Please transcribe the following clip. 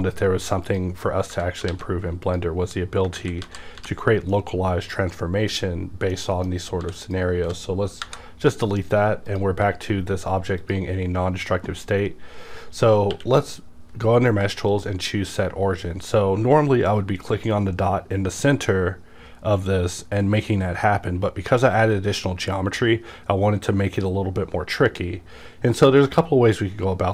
If there was something for us to actually improve in Blender, was the ability to create localized transformation based on these sort of scenarios. So let's just delete that, and we're back to this object being in a non-destructive state. So let's go under Mesh Tools and choose Set Origin. So normally I would be clicking on the dot in the center of this and making that happen, but because I added additional geometry, I wanted to make it a little bit more tricky. And so there's a couple of ways we could go about